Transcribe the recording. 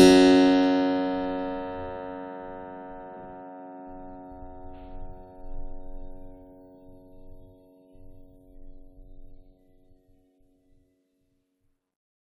(no speech)